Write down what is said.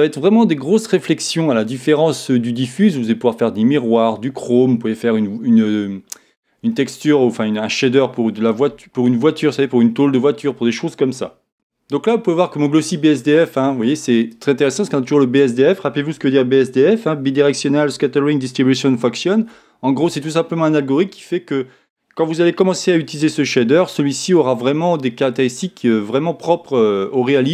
Ça va être vraiment des grosses réflexions à la différence du diffuse. Vous allez pouvoir faire des miroirs, du chrome, vous pouvez faire une texture, enfin un shader pour une voiture, vous savez, pour une tôle de voiture, pour des choses comme ça. Donc là, vous pouvez voir que mon Glossy BSDF, vous voyez, c'est très intéressant, parce qu'on a toujours le BSDF. Rappelez-vous ce que veut dire BSDF, Bidirectional Scattering Distribution Function. En gros, c'est tout simplement un algorithme qui fait que quand vous allez commencer à utiliser ce shader, celui-ci aura vraiment des caractéristiques vraiment propres au réalisme.